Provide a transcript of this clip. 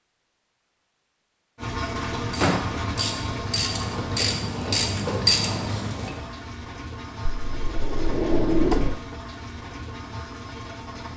(no speech)